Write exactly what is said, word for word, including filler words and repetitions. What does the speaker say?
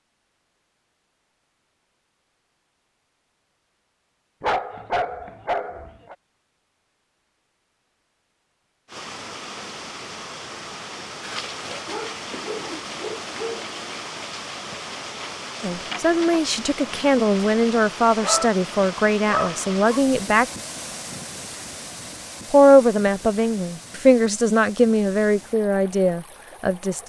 Suddenly, she took a candle and went into her father's study for a great atlas, and lugging it back, pore over the map of England. Fingers does not give me a very clear idea of distance.